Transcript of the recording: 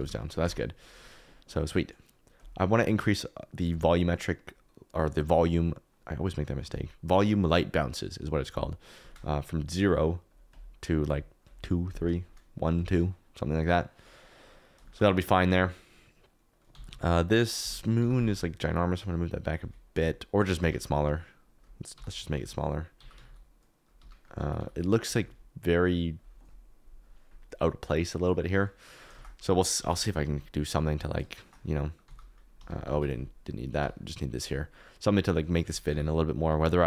goes down. So that's good. So sweet. I want to increase the volumetric, or the volume. I always make that mistake. Volume light bounces is what it's called. From 0 to like 2, 3, 1, 2, something like that. So that'll be fine there. This moon is like ginormous. I'm going to move that back a bit, or just make it smaller. Let's just make it smaller. It looks like very out of place a little bit here. So I'll see if I can do something to like, you know, oh, we didn't need that. We just need this here. Something to like make this fit in a little bit more. Whether